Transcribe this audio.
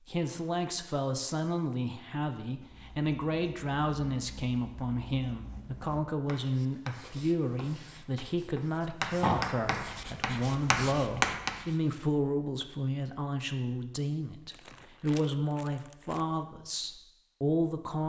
His legs fell suddenly heavy, and a great drowsiness came upon him. Nicolka was in a fury that he could not kill her at one blow. "Give me 4 rubles for it, I shall redeem it. It was my father's. All the